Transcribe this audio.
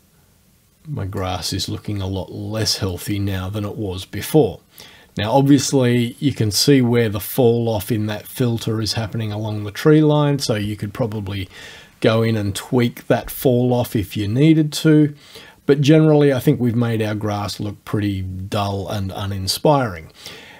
My grass is looking a lot less healthy now than it was before. Now obviously you can see where the fall off in that filter is happening along the tree line, so you could probably go in and tweak that fall off if you needed to. But generally I think we've made our grass look pretty dull and uninspiring.